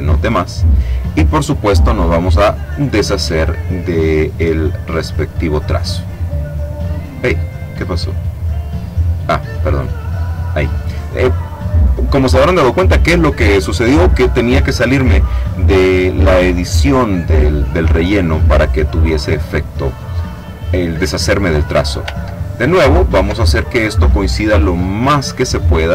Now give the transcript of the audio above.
note más. Y por supuesto nos vamos a deshacer del respectivo trazo. Hey, ¿qué pasó? Perdón, ahí. Como se habrán dado cuenta, ¿qué es lo que sucedió? Que tenía que salirme de la edición del relleno para que tuviese efecto el deshacerme del trazo. De nuevo, vamos a hacer que esto coincida lo más que se pueda